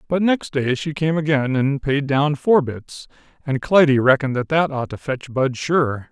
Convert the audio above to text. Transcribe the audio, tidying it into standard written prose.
But next day she came again and paid down 4 bits, and Clytie reckoned that ought to fetch Bud sure.